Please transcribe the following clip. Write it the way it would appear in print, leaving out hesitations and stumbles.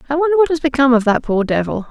I wonder what has become of that poor devil.